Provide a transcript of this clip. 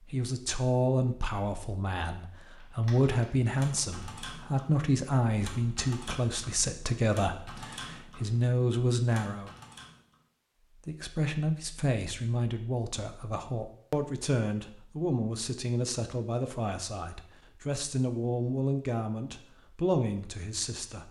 He was a tall and powerful man, and would have been handsome had not his eyes been too closely set together. His nose was narrow. The expression of his face reminded Walter of a hawk. When Ford returned, the woman was sitting in a settle by the fireside, dressed in a warm woolen garment belonging to his sister.